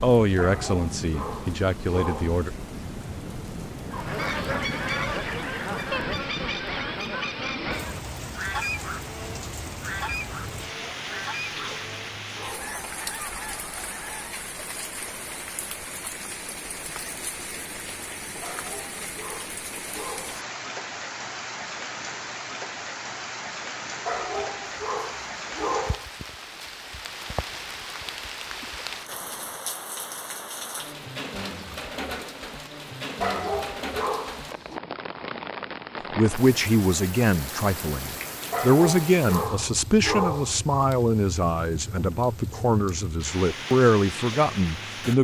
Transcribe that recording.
Oh, Your Excellency, ejaculated the order. With which he was again trifling. There was again a suspicion of a smile in his eyes and about the corners of his lips, rarely forgotten in the